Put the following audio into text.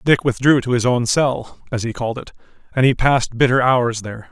Dick withdrew to his own cell, as he called it, and he passed bitter hours there.